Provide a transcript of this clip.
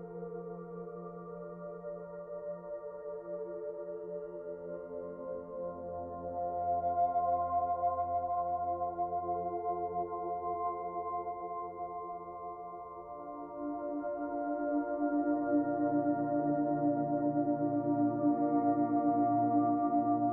(no speech)